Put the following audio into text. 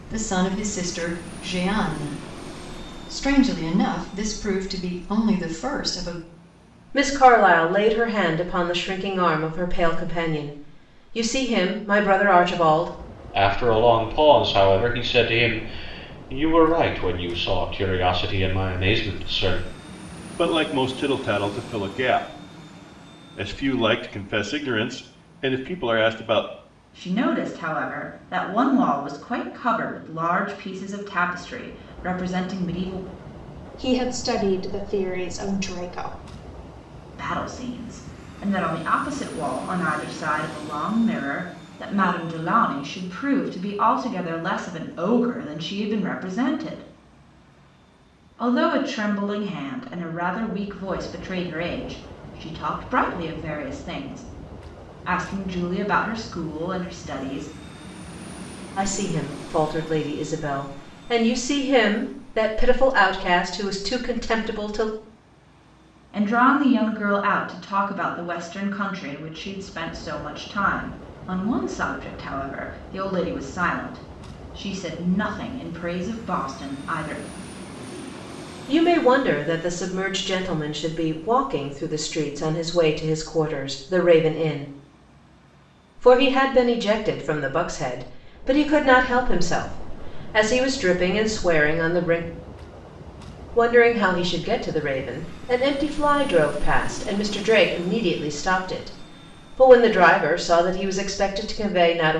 the son of his sister Jeanne. Strangely enough, this proved to be only the first of a... Miss Carlyle laid her hand upon the shrinking arm of her pale companion. "You see him, my brother Archibald?" After a long pause, however, he said to him, "You were right when you saw curiosity in my amazement, sir." But like most tittle-tattle to fill a gap, as few like to confess ignorance, and if people are asked about... She noticed, however, that one wall was quite covered with large pieces of tapestry representing medieval... He had studied the theories of Draco. Battle scenes, and that on the opposite wall on either side of a long mirror, that Madame du Launy should prove to be altogether less of an ogre than she had been represented. Although a trembling hand and a rather weak voice betrayed her age, she talked brightly of various things, asking Julie about her school and her studies. "I see him," faltered Lady Isabel. "And you see him, that pitiful outcast who is too contemptible to..." And drawing the young girl out to talk about the western country in which she had spent so much time. On one subject, however, the old lady was silent. She said nothing in praise of Boston either. You may wonder that the submerged gentleman should be walking through the streets on his way to his quarters, the Raven Inn. For he had been ejected from the Buck's Head, but he could not help himself, as he was dripping and swearing on the brink. Wondering how he should get to the Raven, an empty fly drove past, and Mr. Drake immediately stopped it. But when the driver saw that he was expected to convey not